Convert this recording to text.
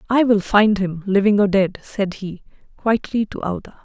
"I will find him, living or dead," said he quietly to Auda.